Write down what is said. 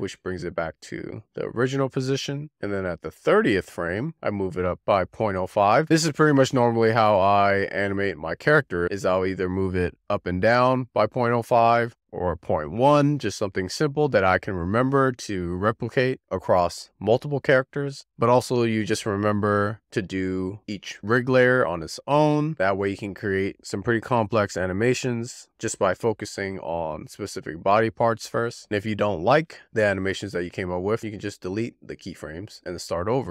which brings it back to the original position. And then at the 30th frame, I move it up by 0.05. This is pretty much normally how I animate my character, is I'll either move it up and down by 0.05 or 0.1, just something simple that I can remember to replicate across multiple characters. But also you just remember to do each rig layer on its own. That way you can create some pretty complex animations just by focusing on specific body parts first. And if you don't like the animations that you came up with, you can just delete the keyframes and start over.